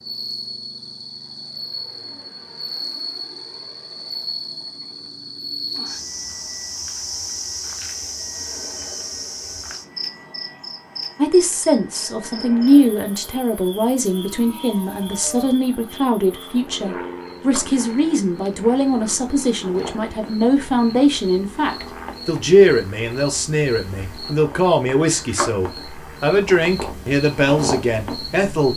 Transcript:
I had this sense of something new and terrible rising between him and the suddenly beclouded future. Risk his reason by dwelling on a supposition which might have no foundation in fact. They'll jeer at me and they'll sneer at me, and they'll call me a whiskey soak. Have a drink, hear the bells again. Ethel,